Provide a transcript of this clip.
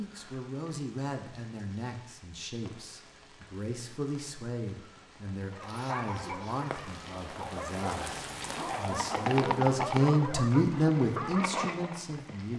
cheeks were rosy red, and their necks and shapes gracefully swayed, and their eyes wanted like the gazelles. And the slave girls came to meet them with instruments of music.